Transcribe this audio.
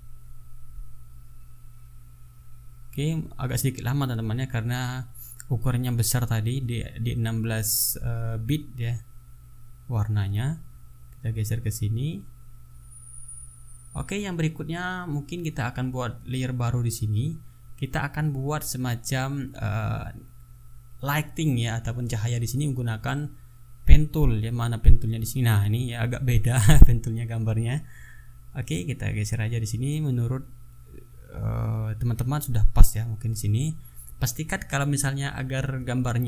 Oke, agak sedikit lama teman-teman ya, karena ukurannya besar tadi di 16 bit ya warnanya. Kita geser ke sini. Oke, yang berikutnya mungkin kita akan buat layer baru di sini. Kita akan buat semacam lighting ya, ataupun cahaya di sini menggunakan pen tool ya. Mana pen toolnya di sini? Nah, ini ya agak beda pen toolnya gambarnya. Oke, kita geser aja di sini menurut teman-teman sudah pas ya. Mungkin di sini pastikan kalau misalnya agar gambarnya